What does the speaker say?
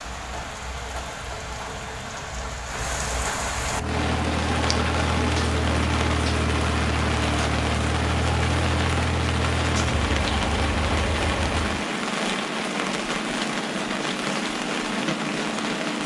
(no speech)